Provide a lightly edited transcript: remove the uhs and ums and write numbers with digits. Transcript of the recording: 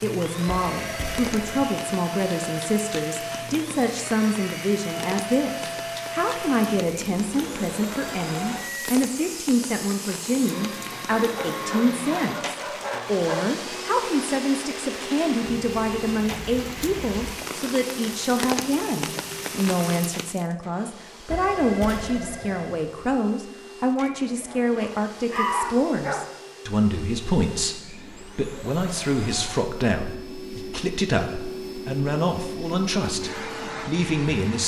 It was Molly who, for troubled small brothers and sisters, did such sums in division as this. How can I get a 10-cent present for Emmy and a 15-cent one for Jimmy out of 18 cents? Or, how can 7 sticks of candy be divided among 8 people so that each shall have 1? No, answered Santa Claus, but I don't want you to scare away crows. I want you to scare away Arctic explorers. To undo his points. But when I threw his frock down, he clipped it up and ran off all untrussed, leaving me in this